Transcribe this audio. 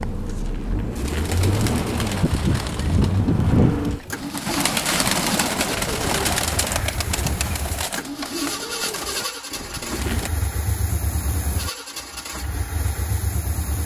(no speech)